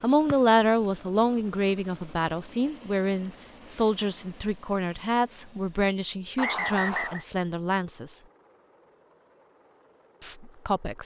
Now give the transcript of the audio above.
Among the latter was a long engraving of a battle scene, wherein soldiers in three-cornered hats were brandishing huge drums and slender lances. Kopecks.